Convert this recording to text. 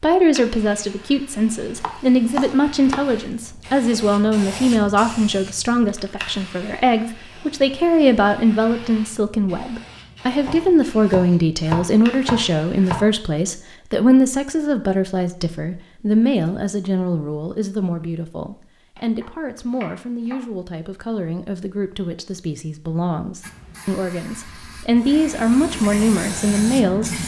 Spiders are possessed of acute senses and exhibit much intelligence. As is well known, the females often show the strongest affection for their eggs, which they carry about enveloped in a silken web. I have given the foregoing details in order to show, in the first place, that when the sexes of butterflies differ, the male, as a general rule, is the more beautiful, and departs more from the usual type of coloring of the group to which the species belongs. Organs. And these are much more numerous in the males